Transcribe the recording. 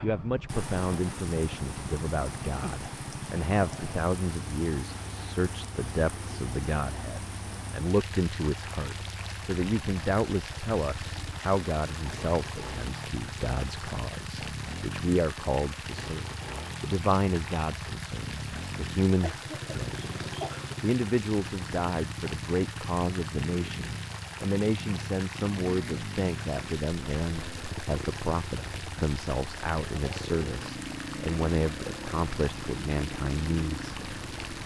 You have much profound information to give about God, and have for thousands of years searched the depths of the Godhead, and looked into its heart, so that you can doubtless tell us how God himself attends to God's cause, which we are called to serve. The divine is God's concern, the human is. The individuals have died for the great cause of the nation, and the nation sends some words of thanks after them and, as the prophet, themselves out in its service, and when they have accomplished what mankind needs.